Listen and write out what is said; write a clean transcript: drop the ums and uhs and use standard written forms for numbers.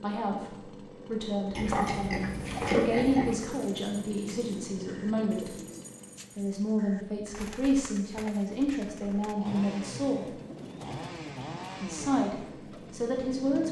I have, returned Mr. Temple, regaining his courage under the exigencies of the moment. There is more than fate's caprice in Challoner's interest in a man he never saw. He sighed, so that his words